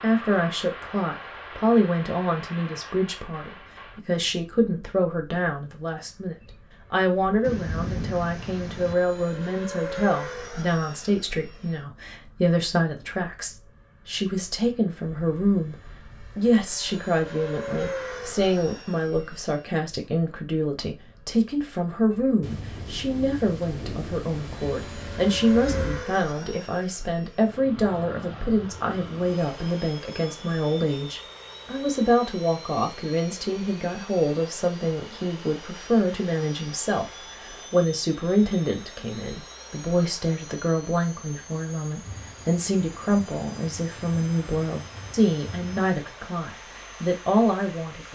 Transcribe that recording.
After I shook Clyde, Polly went on to Nita's bridge party, because she couldn't throw her down at the last minute. I wandered around until I came to the railroad men's hotel, down on State Street, you know, the other side of the tracks. She was taken from her room " "Yes," she cried vehemently, seeing my look of sarcastic incredulity, "taken from her room. She never went of her own accord, and she must be found if I spend every dollar of a pittance I have laid up in the bank against my old age." I was about to walk off, convinced he had got hold of something he would prefer to manage himself, when the Superintendent came in. The boy stared at the girl blankly for a moment, then seemed to crumple as if from a new blow. See, and neither could Clyde, that all I wanted